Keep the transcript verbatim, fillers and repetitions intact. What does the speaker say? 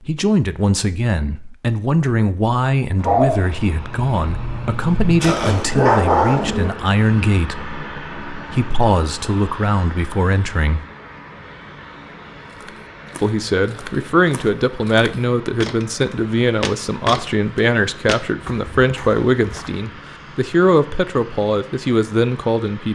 He joined it once again, and wondering why and whither he had gone, accompanied it until they reached an iron gate. He paused to look round before entering. Well, he said, referring to a diplomatic note that had been sent to Vienna with some Austrian banners captured from the French by Wittgenstein, the hero of Petropol, as he was then called in P